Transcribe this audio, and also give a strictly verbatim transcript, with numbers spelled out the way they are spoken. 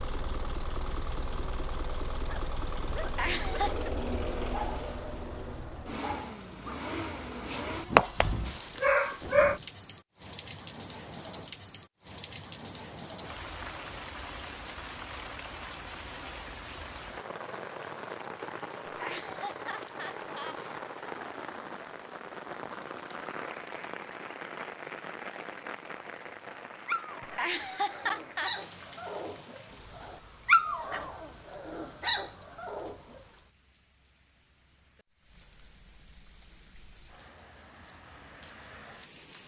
(no speech)